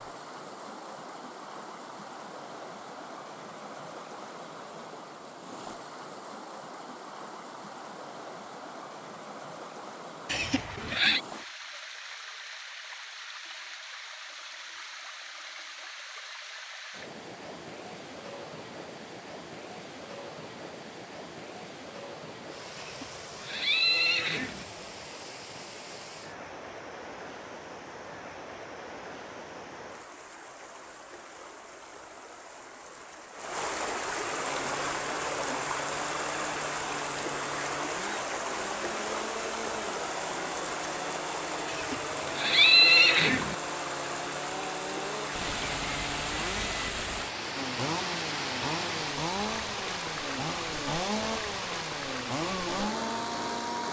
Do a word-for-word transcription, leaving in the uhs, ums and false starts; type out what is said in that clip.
(no speech)